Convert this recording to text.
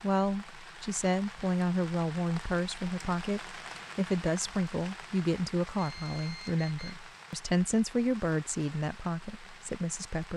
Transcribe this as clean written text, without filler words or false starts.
"Well," she said, pulling out her well-worn purse from her pocket, "if it does sprinkle, you get into a car, Polly, remember. There's 10 cents for your bird seed in that pocket," said Mrs. Pepper.